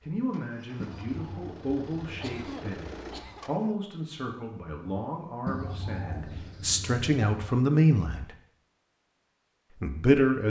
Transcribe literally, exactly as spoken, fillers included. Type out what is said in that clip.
Can you imagine a beautiful oval-shaped bay, almost encircled by a long arm of sand stretching out from the mainland? Bitter